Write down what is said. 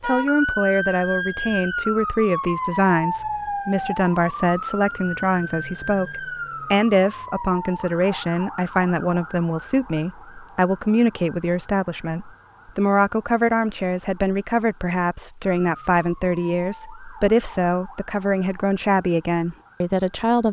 Tell your employer that I will retain 2 or 3 of these designs," Mr. Dunbar said, selecting the drawings as he spoke, "and if, upon consideration, I find that one of them will suit me, I will communicate with your establishment." The morocco-covered armchairs had been recovered, perhaps, during that 35 years, but if so, the covering had grown shabby again. That a child of